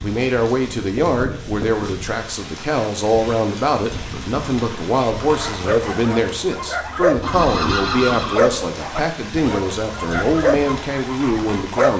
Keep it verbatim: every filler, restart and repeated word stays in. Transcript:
We made our way to the yard, where there were the tracks of the cows all round about it, but nothing but the wild horses have ever been there since. For in the colony they'll be after us like a pack of dingoes after an old man kangaroo when the ground